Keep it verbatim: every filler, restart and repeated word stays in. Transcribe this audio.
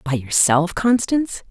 By yourself, Constance?